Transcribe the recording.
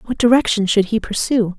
What direction should he pursue?